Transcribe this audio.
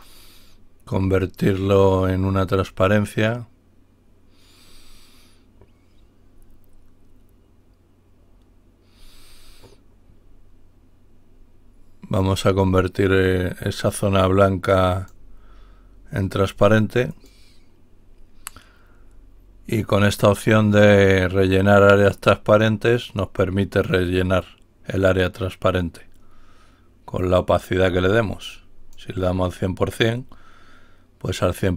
convertirlo en una transparencia. Vamos a convertir esa zona blanca en transparente. Y con esta opción de rellenar áreas transparentes nos permite rellenar el área transparente con la opacidad que le demos. Si le damos al 100%, pues al 100%.